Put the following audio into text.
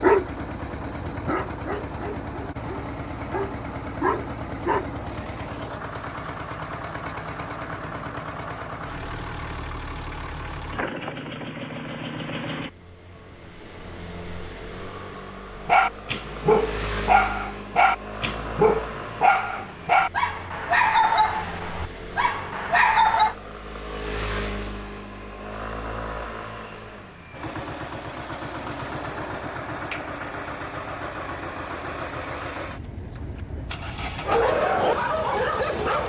(no speech)